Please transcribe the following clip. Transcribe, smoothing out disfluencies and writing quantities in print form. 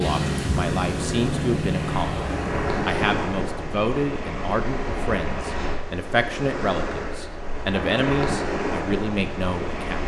My life seems to have been accomplished. I have the most devoted and ardent of friends and affectionate relatives, and of enemies I really make no account.